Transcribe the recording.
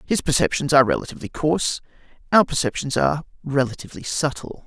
His perceptions are relatively coarse, our perceptions are relatively subtle.